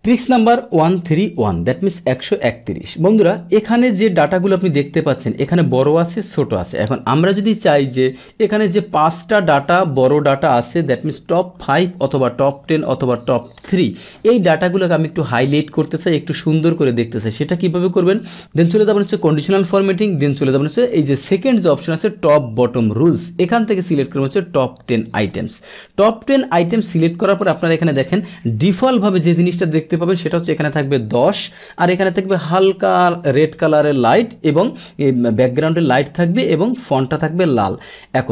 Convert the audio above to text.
Tricks number 131, that means 131। বন্ধুরা এখানে যে ডাটাগুলো আপনি দেখতে পাচ্ছেন এখানে বড় আছে ছোট আছে। এখন আমরা যদি চাই যে এখানে যে 5টা ডাটা বড় ডাটা আছে, দ্যাট মিনস টপ 5 অথবা টপ 10 অথবা টপ 3, এই ডাটাগুলোকে আমি একটু হাইলাইট করতে চাই, একটু সুন্দর করে দেখতে চাই। সেটা কিভাবে করবেন? দেন চলে যাবেন হচ্ছে কন্ডিশনাল ফরম্যাটিং, দেন চলে যাবেন হচ্ছে এই যে সেকেন্ড যে অপশন আছে টপ বটম রুলস, এখান থেকে সিলেক্ট করবেন হচ্ছে top 10 items. Top 10 item select করার পর আপনারা এখানে দেখেন ডিফল্টভাবে যে জিনিসটা দেখতে পাবেন সেটা হচ্ছে এখানে থাকবে 10, আর এখানে থাকবে হালকা রেড কালারের লাইট এবং ব্যাকগ্রাউন্ডের লাইট থাকবে এবং ফন্টটা থাকবে লাল। এখন